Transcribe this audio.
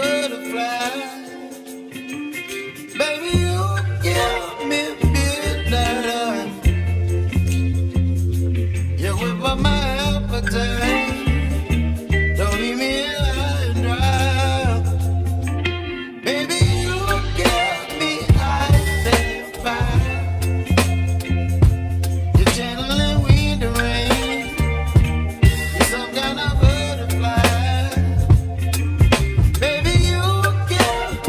(no speech)